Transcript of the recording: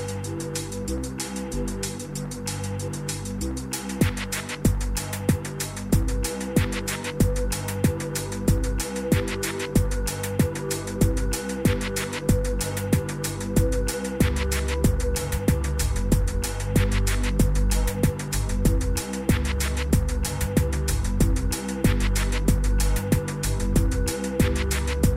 (no speech)